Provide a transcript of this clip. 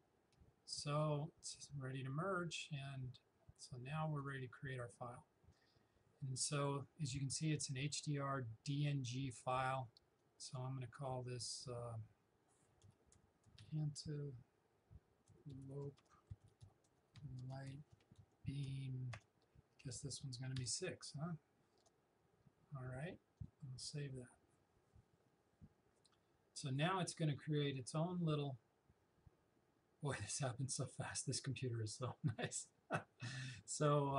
So it's ready to merge, and so now we're ready to create our file. And so as you can see, it's an HDR DNG file. So I'm going to call this antelope light beam. Guess this one's going to be 6, huh? Alright, I'll save that. So now it's going to create its own little... Boy, this happened so fast. This computer is so nice. So